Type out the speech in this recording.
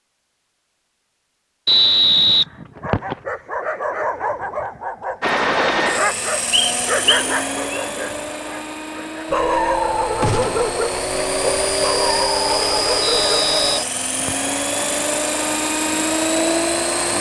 (no speech)